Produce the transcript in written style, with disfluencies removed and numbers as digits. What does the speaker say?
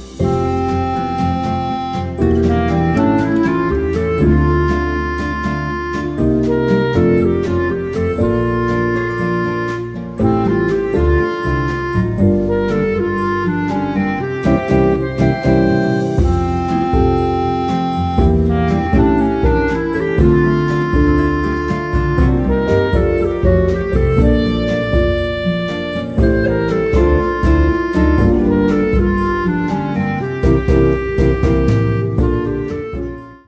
(no speech)